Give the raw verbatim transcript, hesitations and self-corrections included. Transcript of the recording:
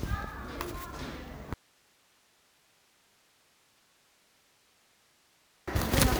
(no speech)